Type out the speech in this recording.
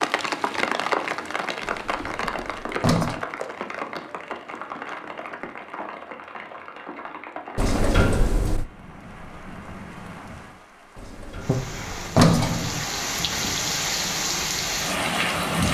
(no speech)